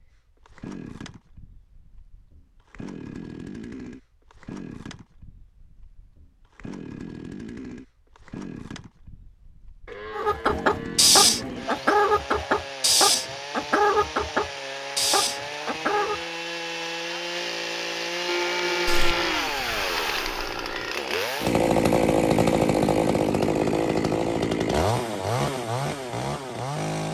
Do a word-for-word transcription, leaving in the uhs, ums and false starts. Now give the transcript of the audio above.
(no speech)